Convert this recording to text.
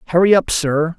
Hurry up, sir.